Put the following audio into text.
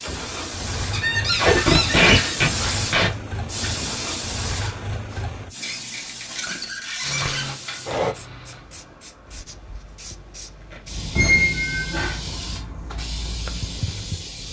(no speech)